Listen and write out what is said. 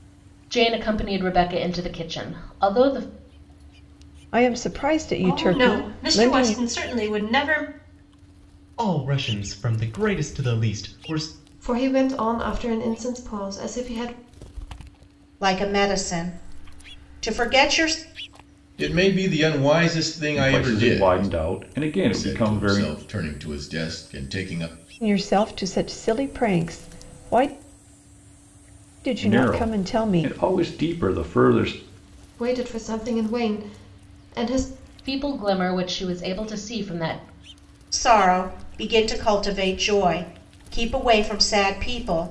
Jane accompanied Rebecca into the kitchen. I am surprised at you, Turkey. No, Mr. Weston certainly would never... All Russians, from the greatest to the least, were... For he went on after an instant's pause, as if he had... Like a medicine. To forget your... It may be the unwisest thing I ever did. Widened out, and again it becomes very... himself, turning to his desk and taking up... Yourself to such silly pranks. Why did you not come and tell me? And always deeper the furthest... Waited for something in Wayne, and his feeble glimmer which she was able to see from that... Sorrow, begin to cultivate joy. Keep away from sad people.